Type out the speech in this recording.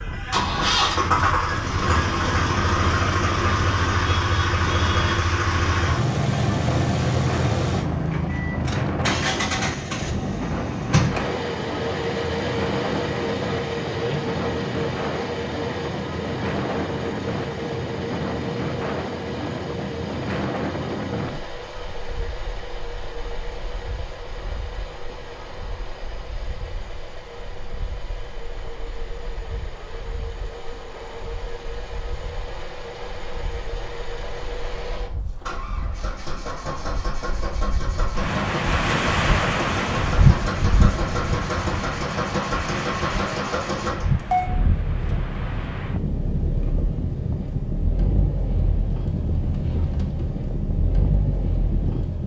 (no speech)